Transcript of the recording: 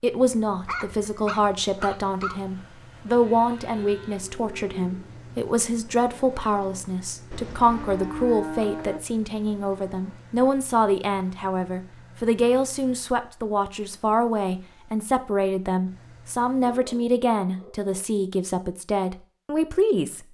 It was not the physical hardship that daunted him. Though want and weakness tortured him, it was his dreadful powerlessness to conquer the cruel fate that seemed hanging over them. No one saw the end, however, for the gale soon swept the watchers far away and separated them, some never to meet again till the sea gives up its dead. "We please,"